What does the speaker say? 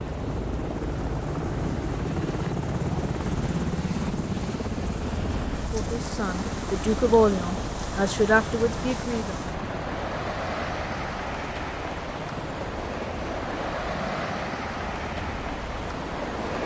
For his son, the Duke of Orleans, as should afterwards be agreed on.